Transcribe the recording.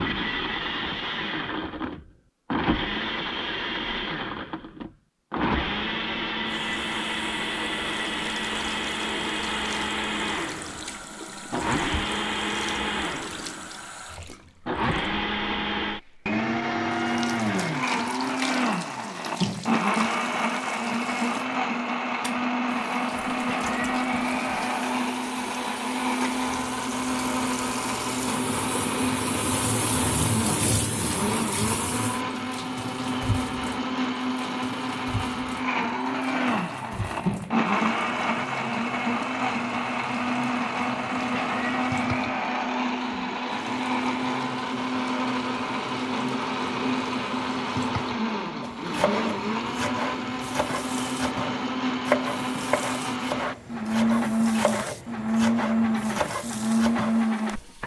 (no speech)